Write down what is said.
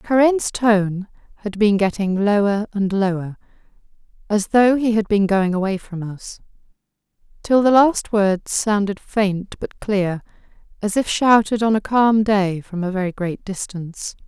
Karain's tone had been getting lower and lower, as though he had been going away from us, till the last words sounded faint but clear, as if shouted on a calm day from a very great distance.